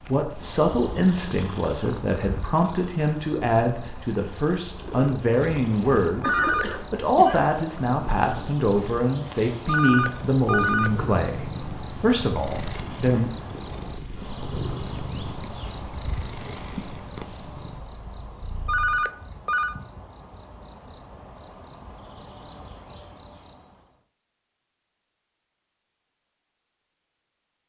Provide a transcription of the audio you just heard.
What subtle instinct was it that had prompted him to add to the first unvarying words, "But all that is now past and over and safe beneath the moldering clay"? First of all,